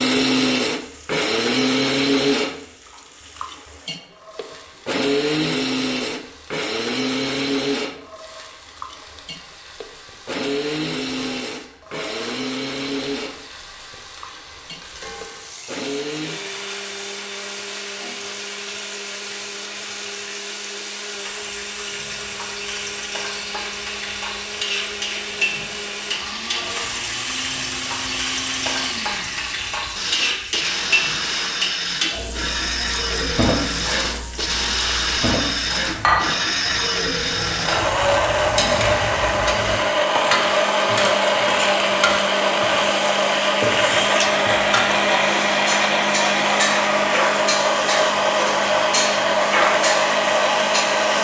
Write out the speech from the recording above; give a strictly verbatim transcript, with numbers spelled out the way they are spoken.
(no speech)